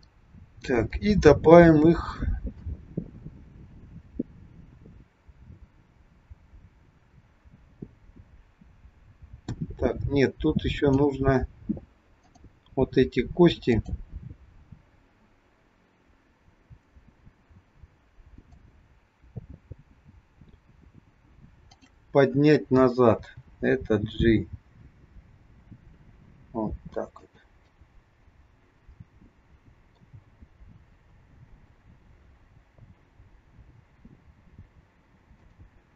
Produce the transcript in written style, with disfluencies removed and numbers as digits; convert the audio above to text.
Так, и добавим их так, нет, тут еще нужно вот эти кости поднять назад. Это G. Вот так вот.